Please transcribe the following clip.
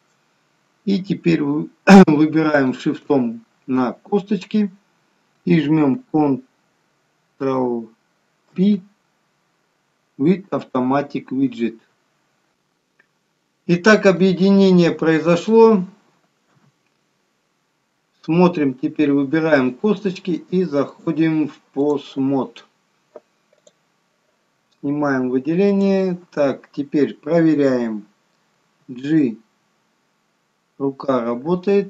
И теперь выбираем шифтом на косточки и жмем Ctrl-P with Automatic Widget. Итак, объединение произошло. Смотрим, теперь выбираем косточки и заходим в POS-мод. Снимаем выделение. Так, теперь проверяем. G рука работает.